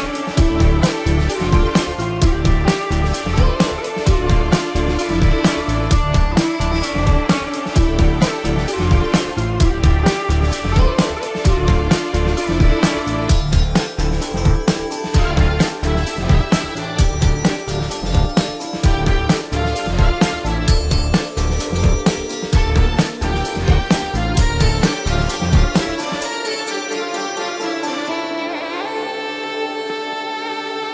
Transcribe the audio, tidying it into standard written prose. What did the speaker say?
(no speech)